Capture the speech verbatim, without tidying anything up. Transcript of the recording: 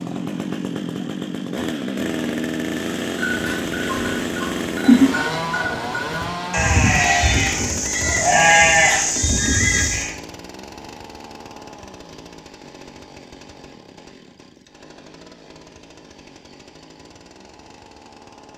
(no speech)